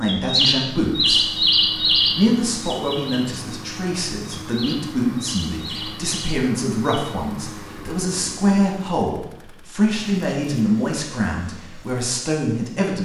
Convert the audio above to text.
as we left boots, near the spot where we noticed the traces of the neat boots and the disappearance of the rough ones, there was a square hole, freshly made in the moist ground, where a stone had evidently